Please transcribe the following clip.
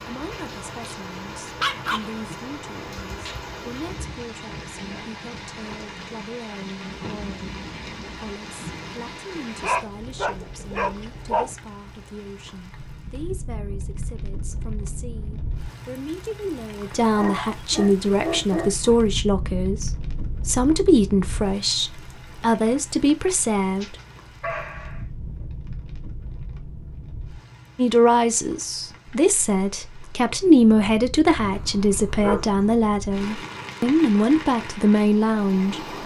Among other specimens, in these water areas, were net portraits and peacock-tailed Glabiarian polyps, flattened into stylish shapes and unique to this part of the ocean. These various exhibits from the sea were immediately lowered down the hatch in the direction of the storage lockers, some to be eaten fresh, others to be preserved. Need arises. This said, Captain Nemo headed to the hatch and disappeared down the ladder, and went back to the main lounge.